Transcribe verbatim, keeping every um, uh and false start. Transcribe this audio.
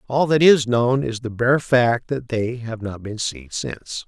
All that is known is the bare fact that they have not been seen since.